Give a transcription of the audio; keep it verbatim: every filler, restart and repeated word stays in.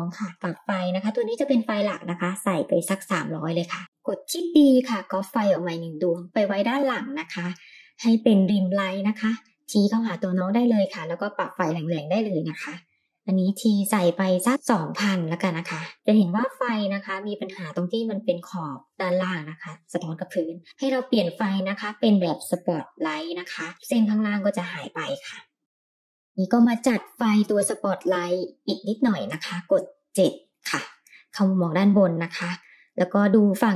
ค่ะปรับไฟนะคะตัวนี้จะเป็นไฟหลักนะคะใส่ไปสักสามร้อยเลยค่ะกดชิป D ค่ะก๊อปไฟออกมาหนึ่งดวงไปไว้ด้านหลังนะคะให้เป็นริมไลท์นะคะชี้เข้าหาตัวน้องได้เลยค่ะแล้วก็ปรับไฟแรงๆได้เลยนะคะอันนี้ทีใส่ไปสัก สองพัน แล้วกันนะคะจะเห็นว่าไฟนะคะมีปัญหาตรงที่มันเป็นขอบด้านล่างนะคะสะท้อนกับพื้นให้เราเปลี่ยนไฟนะคะเป็นแบบสปอตไลท์นะคะเส้นข้างล่างก็จะหายไปค่ะนี่ก็มาจัดไฟตัวสปอตไลท์อีกนิดหน่อยนะคะกดเจ็ดค่ะเข้ามามองด้านบนนะคะแล้วก็ดูฝั่ง